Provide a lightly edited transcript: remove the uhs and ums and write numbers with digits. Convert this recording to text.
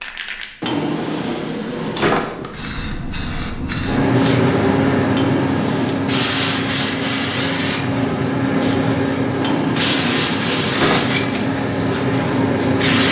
(no speech)